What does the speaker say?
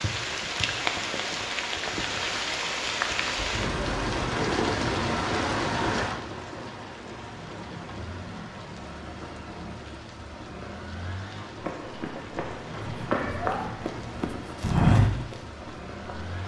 (no speech)